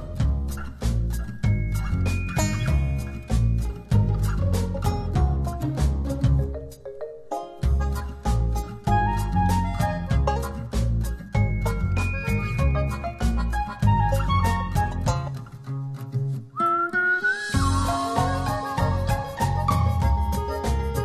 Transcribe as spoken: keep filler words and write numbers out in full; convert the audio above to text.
(no speech)